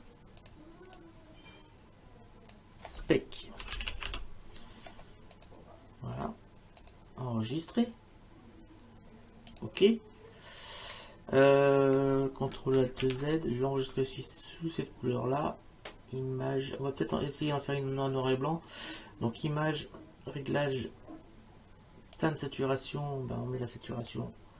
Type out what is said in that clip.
Spec. Voilà. Enregistrer. OK. CTRL-ALT-Z. Je vais enregistrer aussi sous cette couleur-là. Image. On va peut-être essayer d'en faire une en noir et blanc. Donc image, réglage, teinte, saturation. Ben, on met la saturation